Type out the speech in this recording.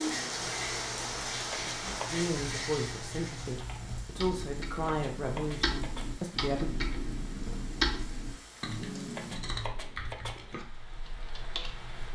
The voice of sympathy, but also the cry of revolution. Yeah.